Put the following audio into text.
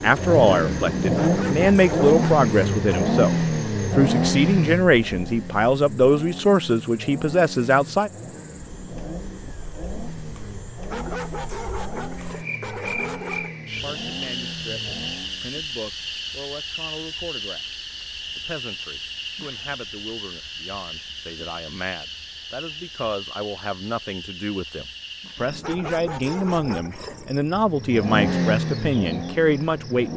After all, I reflected, man makes little progress within himself. Through succeeding generations, he piles up those resources which he possesses outside. Parchment manuscript, printed book, or what's called a reportograph. The peasantry, who inhabit the wilderness beyond, say that I am mad. That is because I will have nothing to do with them. Prestige I had gained among them, and the novelty of my expressed opinion carried much weight.